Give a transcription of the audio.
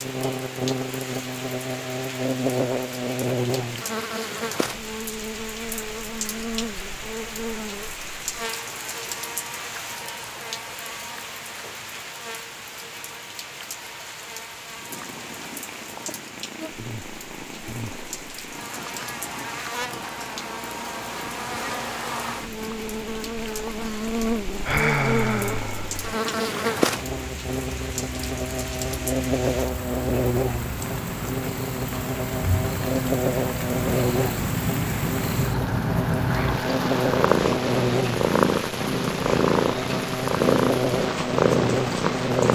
(no speech)